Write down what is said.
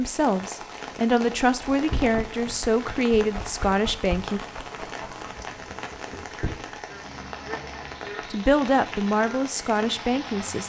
themselves, and on the trustworthy character so created the Scottish banker to build up the marvellous Scottish banking system.